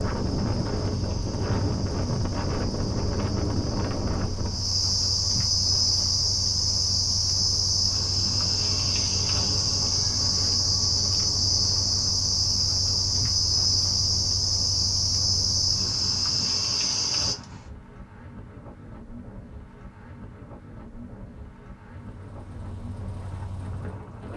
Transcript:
(no speech)